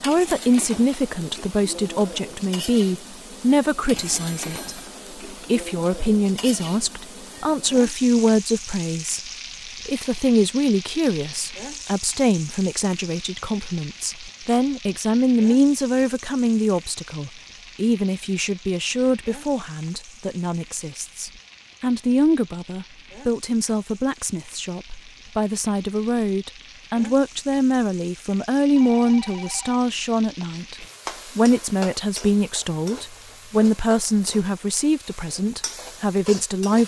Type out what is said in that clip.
However insignificant the boasted object may be, never criticise it. If your opinion is asked, answer a few words of praise. If the thing is really curious, abstain from exaggerated compliments. Then examine the means of overcoming the obstacle, even if you should be assured beforehand that none exists. And the younger brother built himself a blacksmith's shop by the side of a road, and worked there merrily from early morn till the stars shone at night. When its merit has been extolled, when the persons who have received the present have evinced a lively